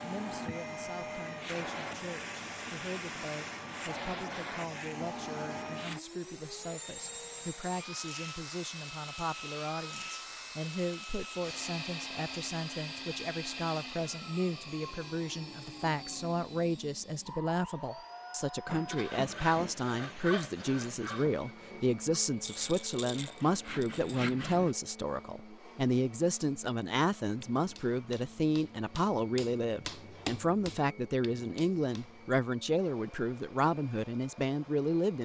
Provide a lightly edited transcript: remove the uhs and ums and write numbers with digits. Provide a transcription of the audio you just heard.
minister in the South Congregational Church, who heard the debate, has publicly called your lecturer an unscrupulous sophist who practices imposition upon a popular audience, and who put forth sentence after sentence which every scholar present knew to be a perversion of the facts so outrageous as to be laughable. Such a country as Palestine proves that Jesus is real. The existence of Switzerland must prove that William Tell is historical. And the existence of an Athens must prove that Athene and Apollo really lived. And from the fact that there is an England, Reverend Shaler would prove that Robin Hood and his band really lived in